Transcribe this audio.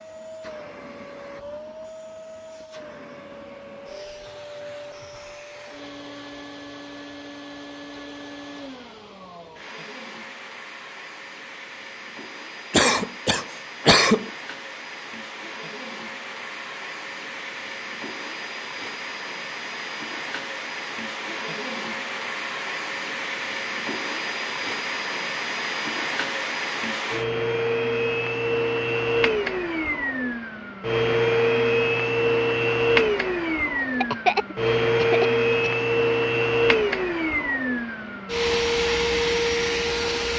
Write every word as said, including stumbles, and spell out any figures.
(no speech)